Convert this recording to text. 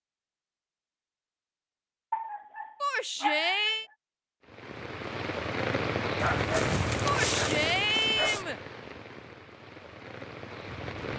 For shame! For shame!